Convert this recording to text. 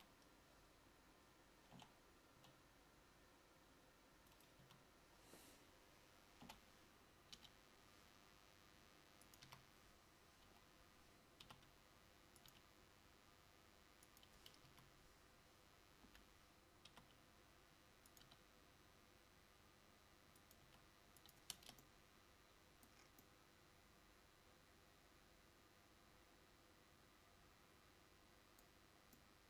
(no speech)